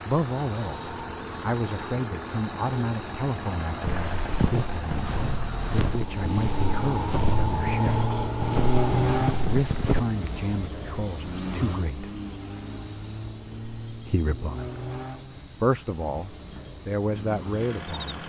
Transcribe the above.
Above all else, I was afraid that some automatic telephone apparatus with which I might be heard from the other ship. The risk of trying to jam the controls was too great. He replied. First of all, there was that raid upon us.